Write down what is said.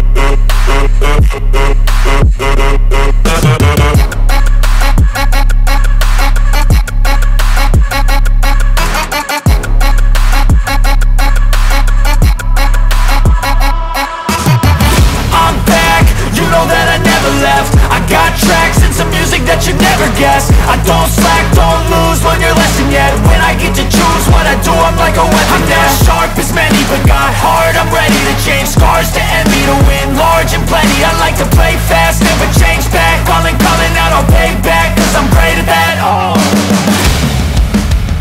I don't slack, don't lose, learn your lesson yet. When I get to choose what I do, I'm like a weapon. I'm not sharp as many, but got heart, I'm ready to change. Scars to envy, to win large and plenty. I like to play fast, never change back. Calling out, I'll pay back, cause I'm great at that.